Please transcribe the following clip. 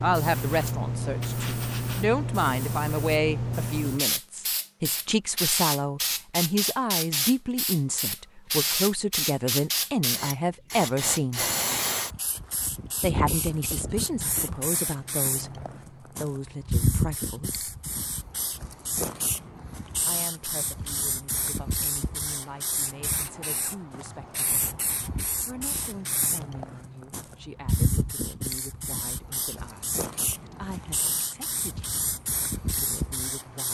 I'll have the restaurant searched too. Don't mind if I'm away a few minutes. His cheeks were sallow, and his eyes, deeply inset, were closer together than any I have ever seen. They hadn't any suspicions, I suppose, about those little trifles. I am perfectly willing to give up anything in life you may consider too respectable. You're not going to tell me, are you? She added, looking at me with wide, open eyes. I have accepted you.